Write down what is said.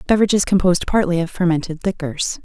Beverages composed partly of fermented liquors.